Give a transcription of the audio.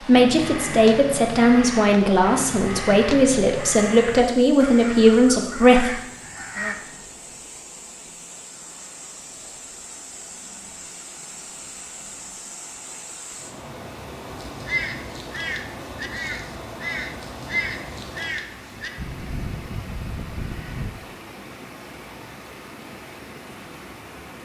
Major Fitzdavid set down his wine glass on its way to his lips and looked at me with an appearance of breath.